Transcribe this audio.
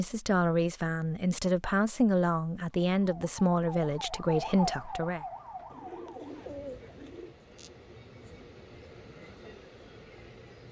Mrs. Dollery's van instead of passing along at the end of the smaller village to Great Hintock direct.